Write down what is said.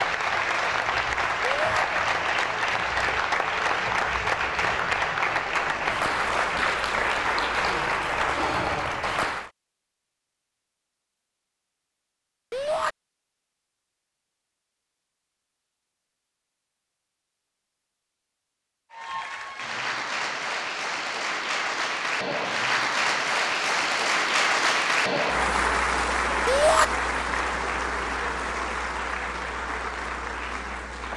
(no speech)